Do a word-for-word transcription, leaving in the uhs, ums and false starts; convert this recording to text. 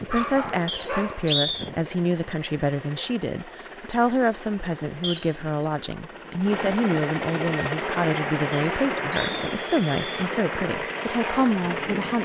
The princess asked Prince Peerless, as he knew the country better than she did, to tell her of some peasant who would give her a lodging, and he said he knew of an old woman whose cottage would be the very place for her, it was so nice and so pretty. But her comrade was a handsome